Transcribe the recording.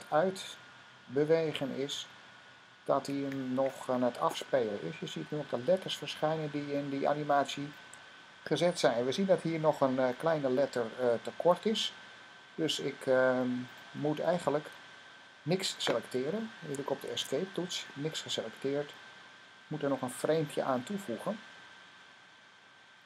uitbewegen is dat hij hem nog aan het afspelen is. Je ziet nu ook de letters verschijnen die in die animatie gezet zijn. We zien dat hier nog een kleine letter tekort is. Dus ik moet eigenlijk niks selecteren. Nu druk ik op de escape toets, niks geselecteerd. Ik moet er nog een framepje aan toevoegen.